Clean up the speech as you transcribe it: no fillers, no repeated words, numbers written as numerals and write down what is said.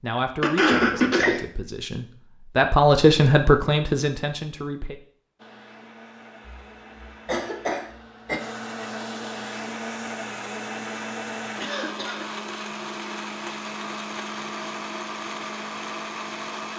Now, after reaching his exalted position, that politician had proclaimed his intention to repay.